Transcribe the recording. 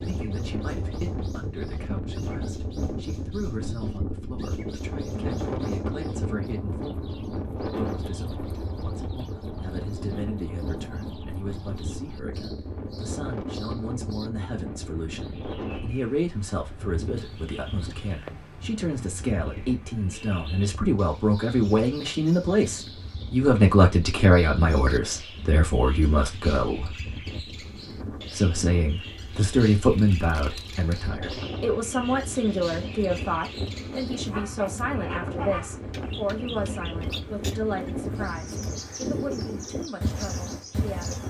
Thinking that she might have hidden under the couch's rest, she threw herself on the floor to try and catch only a glance of her hidden form, but was disappointed once more. Now that his divinity had returned, and he was about to see her again, the sun shone once more in the heavens for Lucian, and he arrayed himself for his visit with the utmost care. She turns to scale at 18 stone, and has pretty well broke every weighing machine in the place. You have neglected to carry out my orders, therefore you must go. So saying, the sturdy footman bowed and retired. It was somewhat singular, Theo thought, that he should be so silent after this, for he was silent, with delight and surprise. If it wouldn't be too much trouble, he added,